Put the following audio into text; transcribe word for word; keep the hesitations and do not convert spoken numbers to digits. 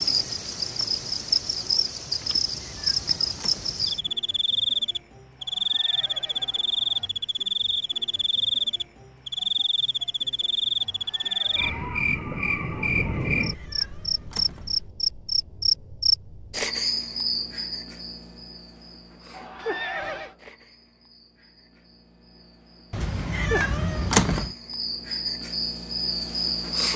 (no speech)